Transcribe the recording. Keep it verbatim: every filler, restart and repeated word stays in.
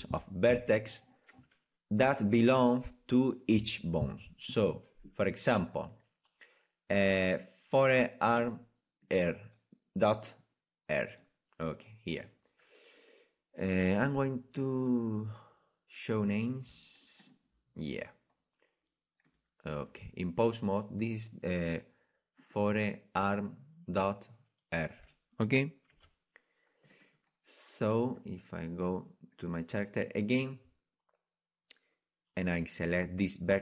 of vertex that belong to each bone. So, for example, uh, forearm R dot R. Okay, here. Uh, I'm going to show names. Yeah. Okay. In pose mode, this is uh, forearm dot R. Okay. So if I go to my character again and I select this vertex.